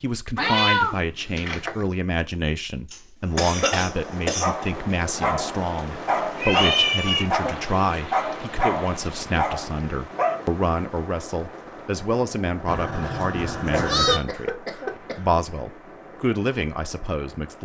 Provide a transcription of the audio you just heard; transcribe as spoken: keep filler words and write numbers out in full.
He was confined by a chain which early imagination and long habit made him think massy and strong, but which, had he ventured to try, he could at once have snapped asunder, or run or wrestle, as well as a man brought up in the hardiest manner in the country. Boswell. Good living, I suppose, mixed